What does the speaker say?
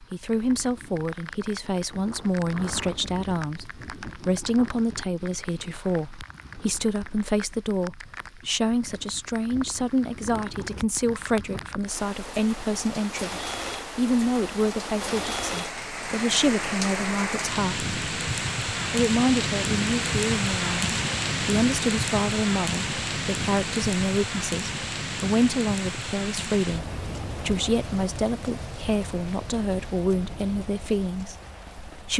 He threw himself forward and hid his face once more in his stretched out arms, resting upon the table as heretofore. He stood up and faced the door, showing such a strange, sudden anxiety to conceal Frederick from the sight of any person entering, even though it were the faithful Dixon, that a shiver came over Margaret's heart. It reminded her of the new fear in their eyes. He understood his father and mother, their characters and their weaknesses, and went along with a careless freedom, which was yet most delicately careful not to hurt or wound any of their feelings.